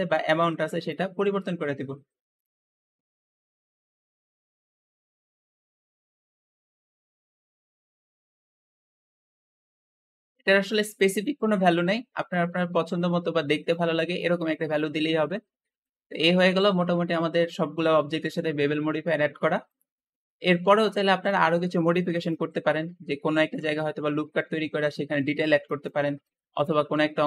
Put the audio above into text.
বা অ্যামাউন্ট আছে সেটা পরিবর্তন করে দিব। এটার আসলে স্পেসিফিক কোনো ভ্যালু নেই, আপনার পছন্দ মতো বা দেখতে ভালো লাগে এরকম একটা ভ্যালু দিলেই হবে। তো এই হয়ে গেল মোটামুটি আমাদের সবগুলো অবজেক্টের সাথে বেবেল মডিফায়ার অ্যাড করা। এরপরেও চাইলে আপনারা আরো কিছু মডিফিকেশন করতে পারেন, যে কোনো একটা জায়গা হয়তো বা লুপ কাট তৈরি করা, সেখানে ডিটেইল অ্যাড করতে পারেন, অথবা কোনো একটা